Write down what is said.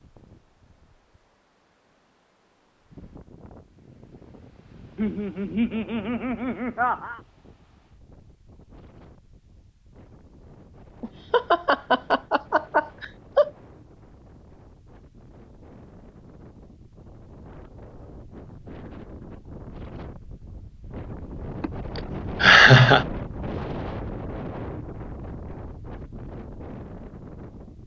(no speech)